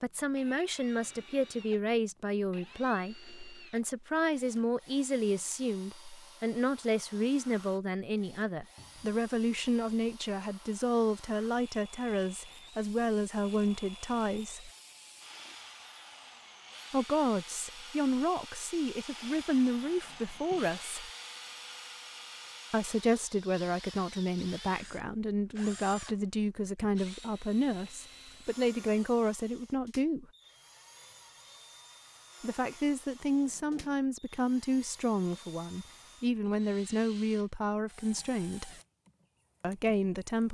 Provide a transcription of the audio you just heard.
but some emotion must appear to be raised by your reply, and surprise is more easily assumed and not less reasonable than any other. The revolution of nature had dissolved her lighter terrors as well as her wonted ties. "Oh gods, yon rock, see, it hath riven the roof before us." I suggested whether I could not remain in the background and look after the Duke as a kind of upper nurse, but Lady Glencora said it would not do. The fact is that things sometimes become too strong for one, even when there is no real power of constraint. Again, the temple